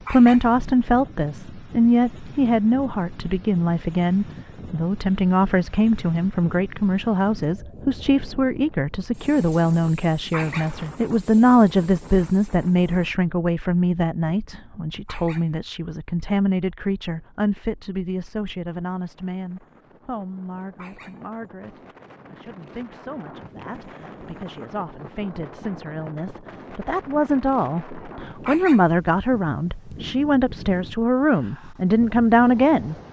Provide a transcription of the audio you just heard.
Clement Austin felt this, and yet he had no heart to begin life again, though tempting offers came to him from great commercial houses, whose chiefs were eager to secure the well-known cashier of Messrs. It was the knowledge of this business that made her shrink away from me that night, when she told me that she was a contaminated creature, unfit to be the associate of an honest man. Oh, Margaret, Margaret! I shouldn't think so much of that, because she has often fainted since her illness, but that wasn't all. When her mother got her round, she went upstairs to her room, and didn't come down again.